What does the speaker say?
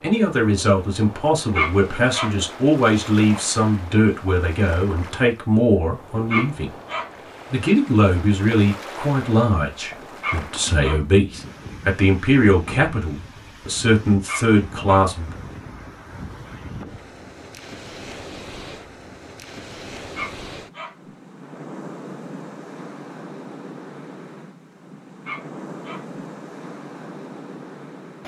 Any other result is impossible, where passengers always leave some dirt where they go and take more on leaving. The Giddy Globe is really quite large, not to say obese. At the imperial capital, a certain third-class